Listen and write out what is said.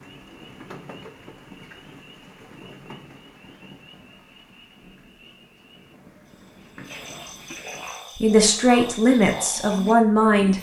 In the straight limits of one mind,